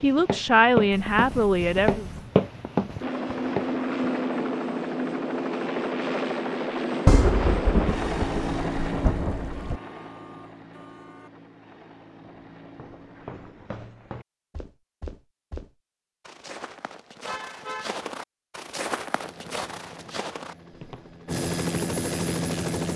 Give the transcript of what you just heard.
He looked shyly and happily at everyone.